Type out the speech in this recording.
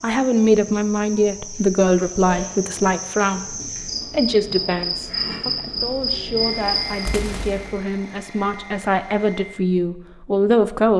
"I haven't made up my mind yet," the girl replied with a slight frown. "It just depends. But I told Shaw that I didn't care for him as much as I ever did for you, although of course